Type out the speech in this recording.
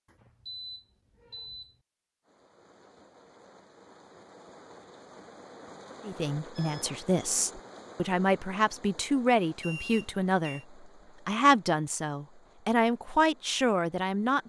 Anything in answer to this, which I might perhaps be too ready to impute to another. I have done so, and I am quite sure that I am not